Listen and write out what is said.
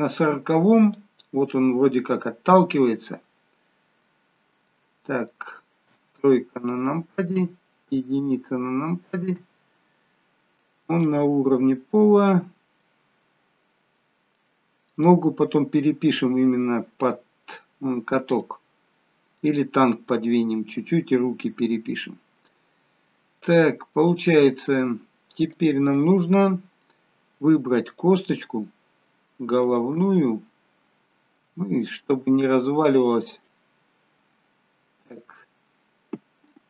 На 40-м, вот он вроде как отталкивается. Так, тройка на нампаде, единица на нампаде. Он на уровне пола. Ногу потом перепишем именно под каток. Или танк подвинем чуть-чуть и руки перепишем. Так, получается, теперь нам нужно выбрать косточку головную, ну и чтобы не разваливалась. Так,